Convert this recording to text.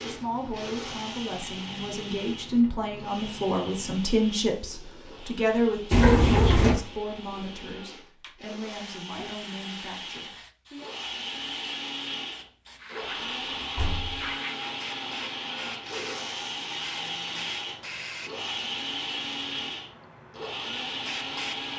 The small boy was convalescing and was engaged in playing on the floor with some tin chips, together with 2 pasteboard monitors and RAMs of my own manufacture.